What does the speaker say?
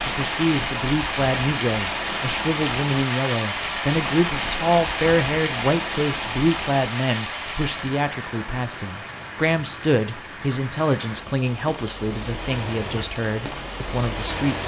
I perceived the blue-clad Negro, a shriveled woman in yellow, then a group of tall, fair-haired, white-faced, blue-clad men pushed theatrically past him. Graham stood, his intelligence clinging helplessly to the thing he had just heard. If one of the streets